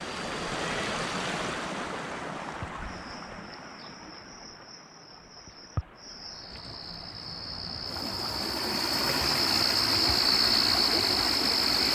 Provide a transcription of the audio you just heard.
(no speech)